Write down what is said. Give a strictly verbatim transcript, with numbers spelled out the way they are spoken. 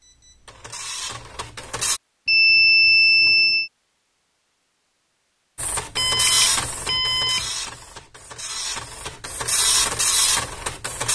(no speech)